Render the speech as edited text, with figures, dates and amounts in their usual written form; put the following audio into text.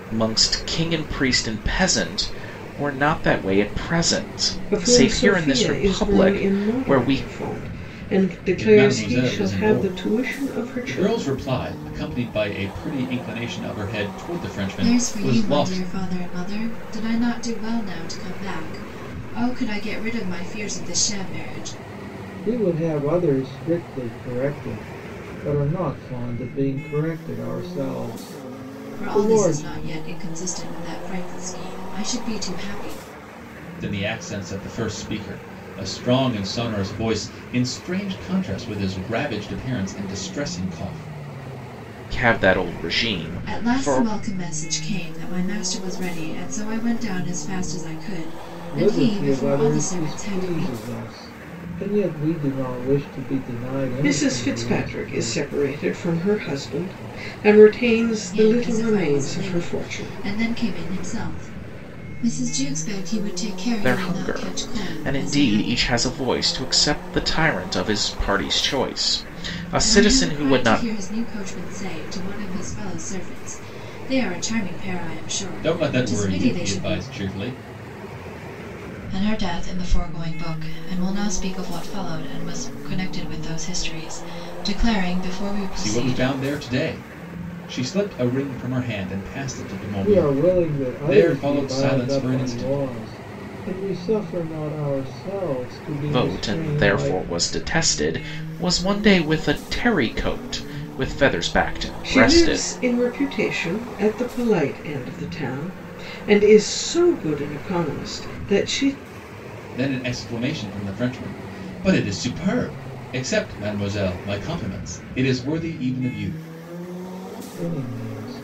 amongst king and priest and peasant, we're not that way at present, save here in this republic, where we... And declares he shall have the tuition of her children. The girl's reply, accompanied by a pretty inclination of her head toward the Frenchman, was lost. Dear father and mother, did I not do well now to come back? Oh, could I get rid of my fears of this sham marriage? We would have others strictly corrected, but are not fond of being corrected ourselves. For all this is not yet inconsistent with that frightful scheme. I should be too happy. Then the accents of the first speaker, a strong and sonorous voice, in strange contrast with his ravaged appearance and distressing cough. Have that old regime. At last the welcome message came that my master was ready, and so I went down as fast as I could. And he, before all the servants handed me. And yet we do not wish to be denied anything. Mrs. Fitzpatrick is separated from her husband and retains the little remains of her fortune. And then came in himself. Mrs. Jukes begged he would take care their hunger, not catch cold, and indeed each has a voice to accept the tyrant of his party's choice. A citizen who would not hear his new coachman say to one of his fellow servants, "They are a charming pair, I am sure. Don't let that worry you," he advised cheerfully. And her death in the foregoing book, and will now speak of what followed and was connected with those histories, declaring before we proceed. See what we found there today. She slipped a ring from her hand and passed it to the moment. We are willing that there followed silence for an instant. And we suffer not ourselves to be vote, and therefore was detested, was one day with a terry coat, with feathers backed and breasted. She lives in reputation at the polite end of the town, and is so good an economist that she... Then an exclamation from the Frenchman. But it is superb! Accept, mademoiselle, my compliments. It is worthy even of you.